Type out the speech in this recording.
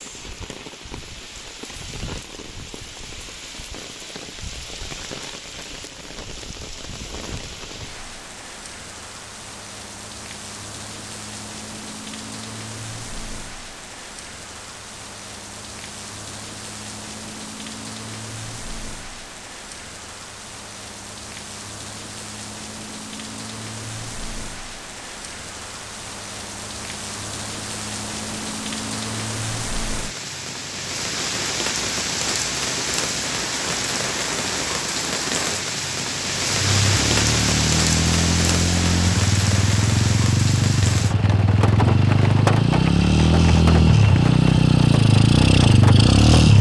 (no speech)